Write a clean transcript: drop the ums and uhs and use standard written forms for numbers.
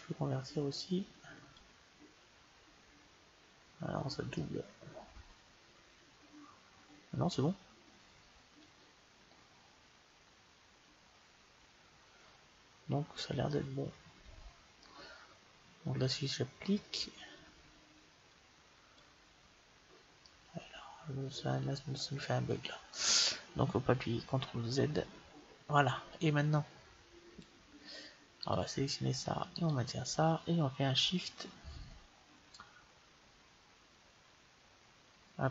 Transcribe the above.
Je peux convertir aussi. Alors ça double. Non, c'est bon. Donc ça a l'air d'être bon. Donc là si j'applique, alors ça nous fait un bug là. Donc on peut appuyer CTRL Z. Voilà. Et maintenant, on va sélectionner ça et on maintient ça et on fait un Shift.